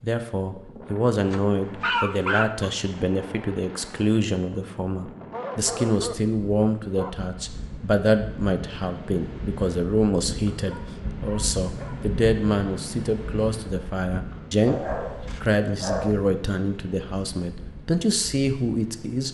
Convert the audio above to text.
Therefore, he was annoyed that the latter should benefit to the exclusion of the former. The skin was still warm to the touch, but that might have been because the room was heated. Also, the dead man was seated close to the fire. "Jane," cried Mrs. Gilroy, turning to the housemaid, "don't you see who it is?